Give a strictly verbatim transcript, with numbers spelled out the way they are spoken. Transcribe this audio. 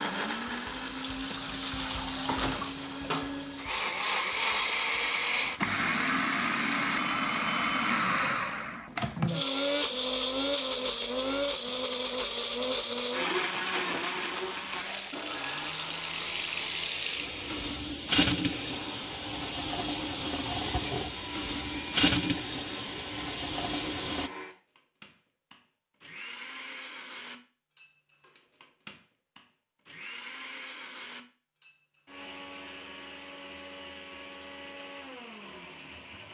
(no speech)